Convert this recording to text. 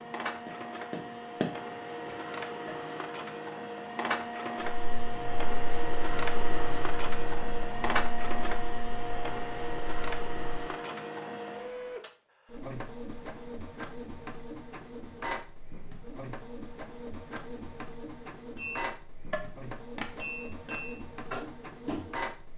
(no speech)